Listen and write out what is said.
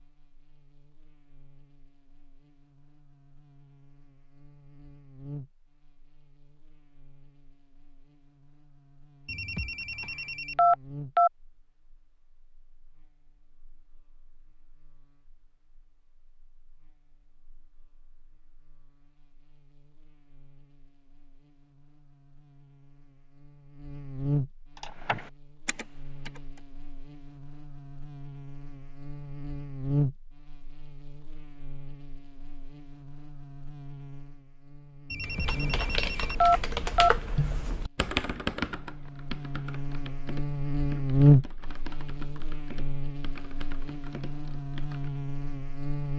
(no speech)